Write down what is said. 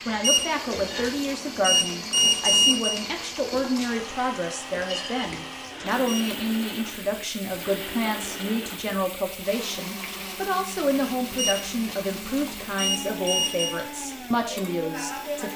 When I look back over 30 years of gardening, I see what an extraordinary progress there has been, not only in the introduction of good plants new to general cultivation, but also in the home production of improved kinds of old favorites, much used to